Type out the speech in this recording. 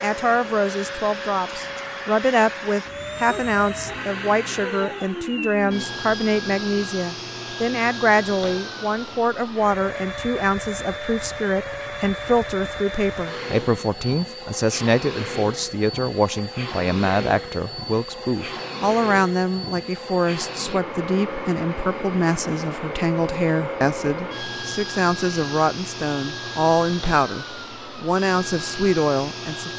attar of roses 12 drops. Rub it up with ½ ounce of white sugar and 2 grams carbonate magnesia. Then add gradually 1 quart of water and 2 ounces of proof spirit and filter through paper. April 14th, assassinated in Ford's Theater, Washington by a mad actor, Wilkes Booth. All around them, like a forest, swept the deep and empurpled masses of her tangled hair. Acid, 6 ounces of rotten stone, all in powder, 1 ounce of sweet oil, and